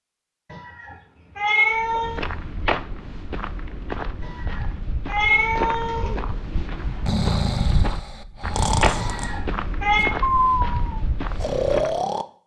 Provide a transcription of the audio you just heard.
(no speech)